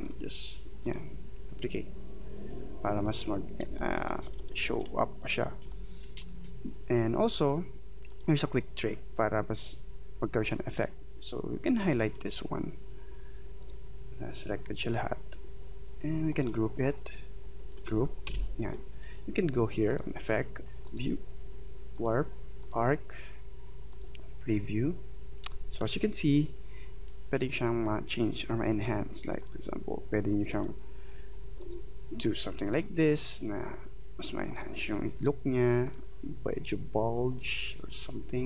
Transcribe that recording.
just yan, duplicate para mas mag show up pa siya. And also here's a quick trick para mas magkaroon siya ng effect. So we can highlight this one, selected siya lahat, and we can group it, yan. You can go here on effect, view, warp, arc, preview. So as you can see, pwede siyang ma-change or ma-enhance. Like for example, pwede nyo siyang do something like this na mas ma-enhance yung look niya, medyo bulge or something.